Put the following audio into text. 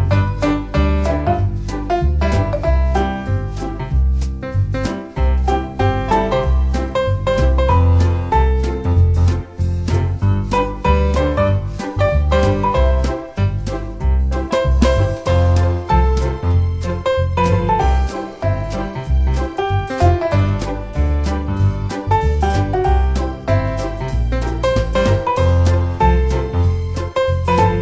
(no speech)